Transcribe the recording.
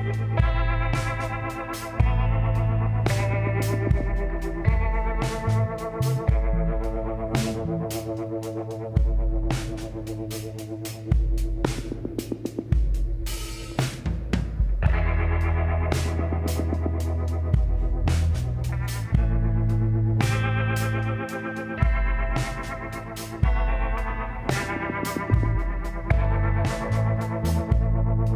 (no speech)